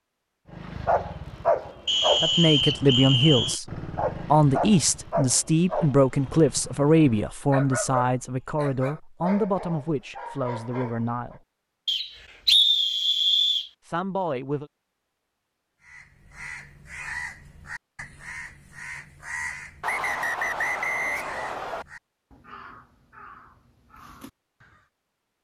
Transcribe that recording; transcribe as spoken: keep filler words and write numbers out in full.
At naked Libyan hills. On the east, the steep and broken cliffs of Arabia form the sides of a corridor on the bottom of which flows the river Nile. Some boy with a